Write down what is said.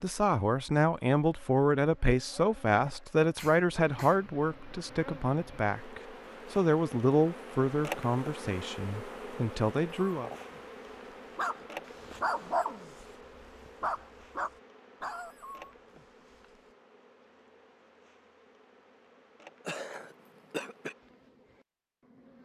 The sawhorse now ambled forward at a pace so fast that its riders had hard work to stick upon its back, so there was little further conversation until they drew up.